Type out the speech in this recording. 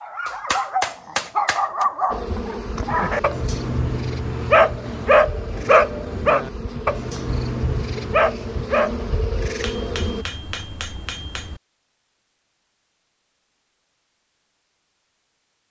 (no speech)